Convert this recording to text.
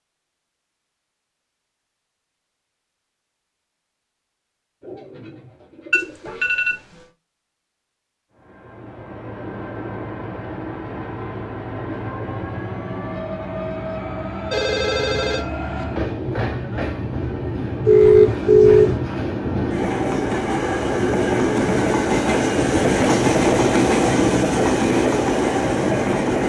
(no speech)